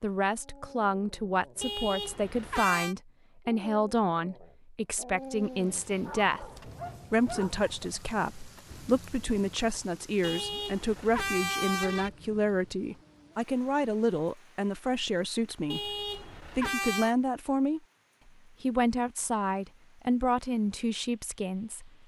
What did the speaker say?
The rest clung to what supports they could find and held on, expecting instant death. Remsen touched his cap, looked between the chestnut's ears, and took refuge in vernacularity. "I can ride a little, and the fresh air suits me. Think you could land that for me?" He went outside and brought in 2 sheepskins,